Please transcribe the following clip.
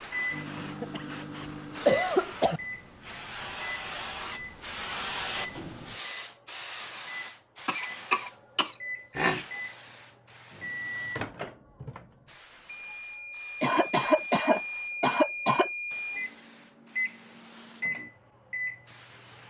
(no speech)